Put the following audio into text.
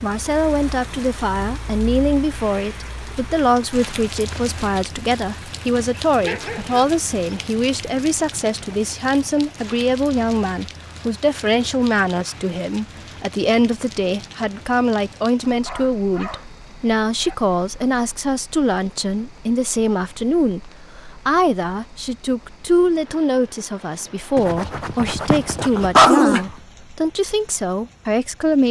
Marcella went up to the fire and, kneeling before it, put the logs with which it was piled together. He was a Tory, but all the same he wished every success to this handsome, agreeable young man, whose deferential manners to him, at the end of the day, had come like ointment to a wound. Now she calls and asks us to luncheon in the same afternoon. Either she took too little notice of us before, or she takes too much now. Don't you think so? Her exclamation